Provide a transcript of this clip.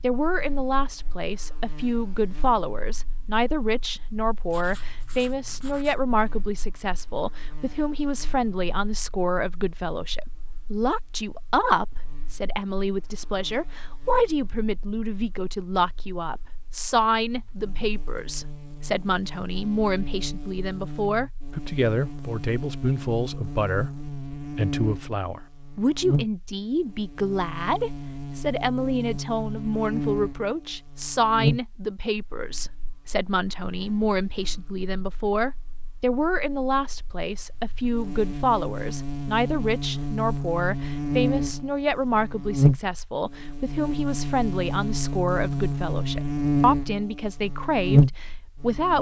There were in the last place a few good followers, neither rich nor poor, famous nor yet remarkably successful, with whom he was friendly on the score of good fellowship. "Locked you up!" said Emily with displeasure. "Why do you permit Ludovico to lock you up?" "Sign the papers," said Montoni, more impatiently than before. "Put together 4 tablespoonfuls of butter and 2 of flour." "Would you indeed be glad?" said Emily in a tone of mournful reproach. "Sign the papers," said Montoni, more impatiently than before. There were in the last place a few good followers, neither rich nor poor, famous nor yet remarkably successful, with whom he was friendly on the score of good fellowship. Dropped in because they craved, without